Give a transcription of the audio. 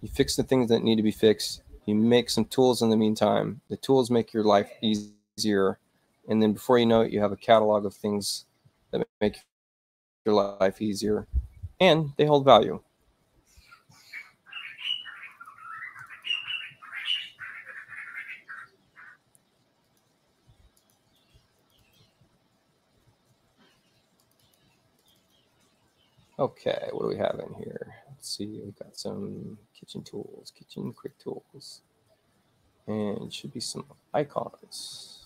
You fix the things that need to be fixed. You make some tools in the meantime. The tools make your life easier. And then before you know it, you have a catalog of things that make your life easier. And they hold value. Okay, what do we have in here? Let's see, we've got some kitchen tools, kitchen quick tools, and should be some icons.